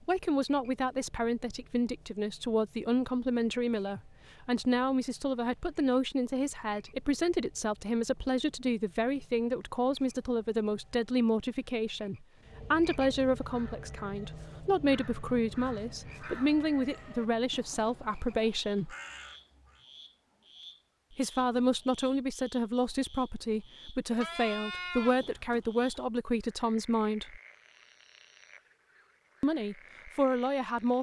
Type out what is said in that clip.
Wakem was not without this parenthetic vindictiveness towards the uncomplimentary Miller, and now Mrs. Tulliver had put the notion into his head, it presented itself to him as a pleasure to do the very thing that would cause Mr. Tulliver the most deadly mortification, and a pleasure of a complex kind, not made up of crude malice, but mingling with it the relish of self-approbation. His father must not only be said to have lost his property, but to have failed, the word that carried the worst obloquy to Tom's mind. Money, for a lawyer had more